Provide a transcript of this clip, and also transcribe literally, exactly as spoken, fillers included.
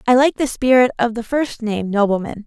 I like the spirit of the first name, nobleman.